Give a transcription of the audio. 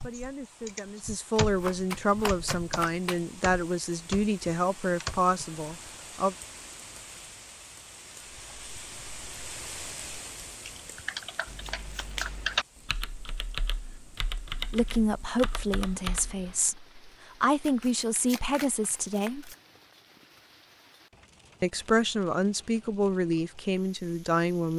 But he understood that Mrs. Fuller was in trouble of some kind, and that it was his duty to help her if possible. Looking up hopefully into his face. I think we shall see Pegasus today. An expression of unspeakable relief came into the dying woman's